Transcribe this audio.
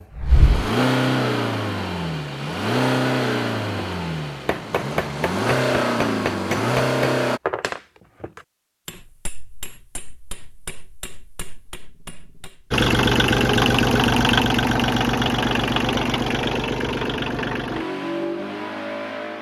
(no speech)